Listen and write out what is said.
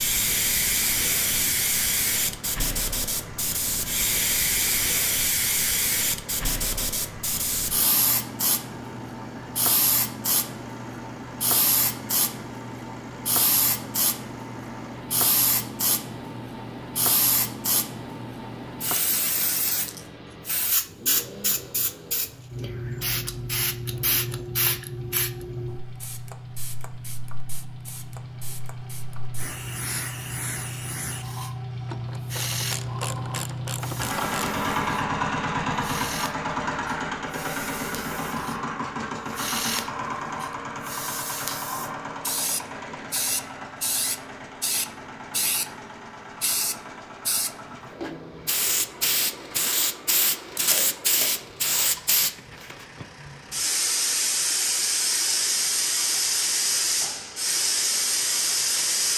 (no speech)